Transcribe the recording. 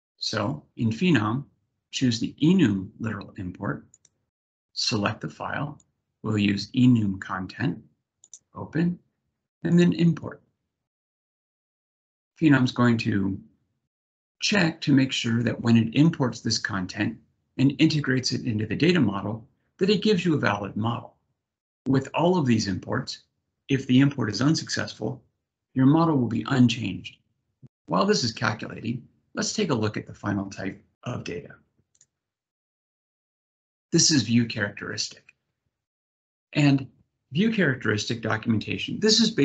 So in Phenom, choose the enum literal import, select the file. We'll use enum content, open, and then import. Phenom's going to check to make sure that when it imports this content and integrates it into the data model, that it gives you a valid model. With all of these imports, if the import is unsuccessful, your model will be unchanged. While this is calculating, let's take a look at the final type of data. This is view characteristic. And view characteristic documentation, this is